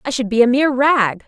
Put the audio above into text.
I should be a mere rag.